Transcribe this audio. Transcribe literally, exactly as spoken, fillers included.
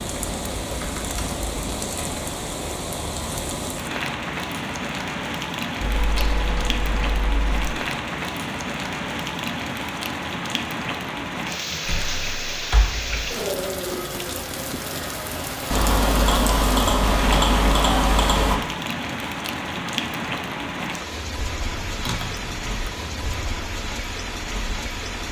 (no speech)